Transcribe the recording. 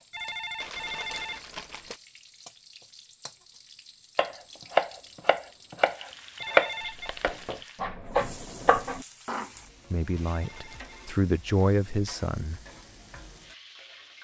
may be light through the joy of his Son.